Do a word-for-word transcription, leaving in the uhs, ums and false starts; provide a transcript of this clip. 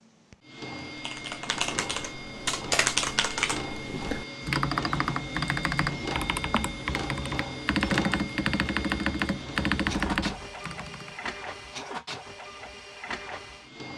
(no speech)